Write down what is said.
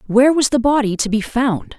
Where was the body to be found?